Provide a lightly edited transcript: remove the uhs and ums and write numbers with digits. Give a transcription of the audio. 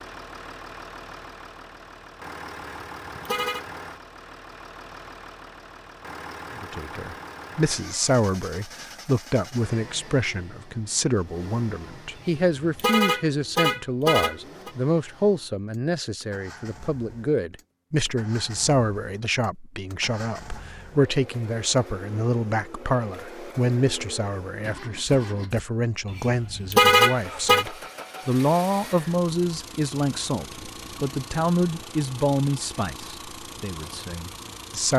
Mrs. Sowerberry looked up with an expression of considerable wonderment. He has refused his assent to laws, the most wholesome and necessary for the public good. Mr. and Mrs. Sowerberry, the shop being shut up, were taking their supper in the little back parlour, when Mr. Sowerberry, after several deferential glances at his wife, said, "The law of Moses is like salt, but the Talmud is balmy spice," they would say.